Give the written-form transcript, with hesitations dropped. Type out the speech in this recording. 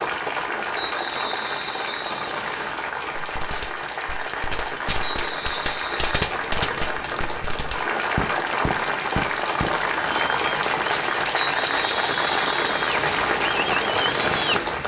(no speech)